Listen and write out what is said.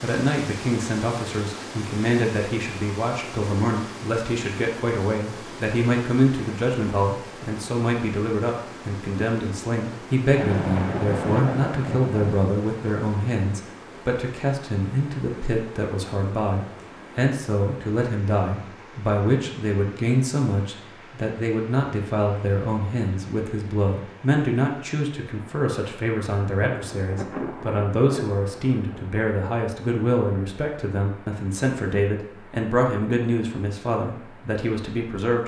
But at night the king sent officers and commanded that he should be watched till the morning, lest he should get quite away, that he might come into the judgment hall, and so might be delivered up, and condemned and slain. He begged of them, therefore, not to kill their brother with their own hands, but to cast him into the pit that was hard by, and so to let him die, by which they would gain so much that they would not defile their own hands with his blood. Men do not choose to confer such favors on their adversaries, but on those who are esteemed to bear the highest goodwill and respect to them. Nathan sent for David, and brought him good news from his father, that he was to be preserved